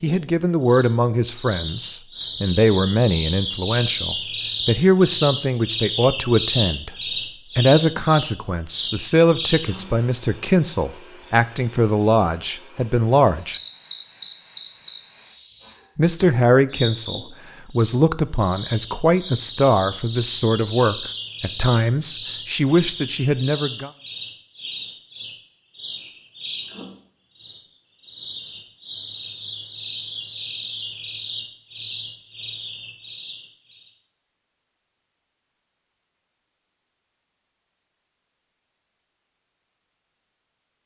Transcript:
He had given the word among his friends, and they were many and influential, that here was something which they ought to attend. And as a consequence, the sale of tickets by Mr. Kinsel, acting for the lodge, had been large. Mr. Harry Kinsel was looked upon as quite a star for this sort of work. At times, she wished that she had never gone.